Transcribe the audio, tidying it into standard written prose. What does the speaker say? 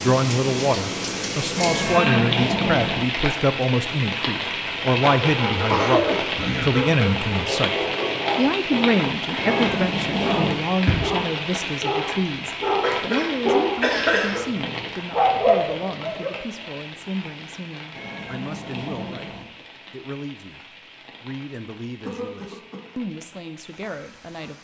drawing little water, a small squadron of these craft could be pushed up almost any creek, or lie hidden behind a rock, till the enemy came in sight. The eye could range in every direction through the long shadowed vistas of the trees, but when there was any object to be seen that did not wholly belong to the peaceful and slumbering scenery. I must and will write. It relieves me. Read and believe as yours. Whom was slain Sir Gerard, a knight of